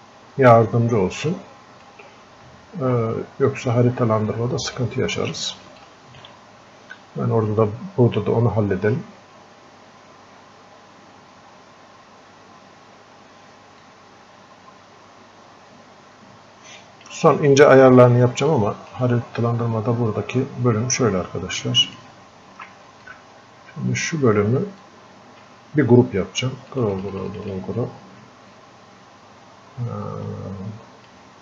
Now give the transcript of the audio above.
yardımcı olsun. Yoksa haritalandırmada sıkıntı yaşarız. Yani burada da onu halledelim. Son ince ayarlarını yapacağım ama haritalandırmada buradaki bölüm şöyle arkadaşlar. Şimdi şu bölümü bir grup yapacağım.